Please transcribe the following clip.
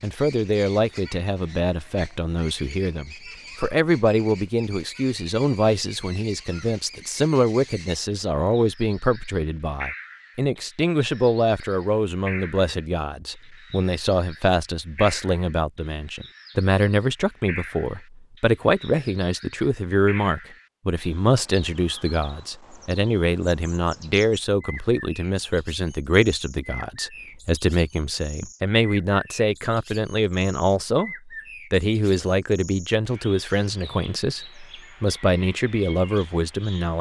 and further, they are likely to have a bad effect on those who hear them. For everybody will begin to excuse his own vices when he is convinced that similar wickednesses are always being perpetrated by. Inextinguishable laughter arose among the blessed gods when they saw Hephaestus bustling about the mansion. The matter never struck me before, but I quite recognize the truth of your remark. But if he must introduce the gods, at any rate let him not dare so completely to misrepresent the greatest of the gods, as to make him say, and may we not say confidently of man also, that he who is likely to be gentle to his friends and acquaintances must by nature be a lover of wisdom and knowledge?